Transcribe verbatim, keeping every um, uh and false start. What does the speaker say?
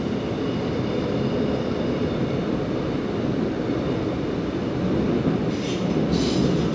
(no speech)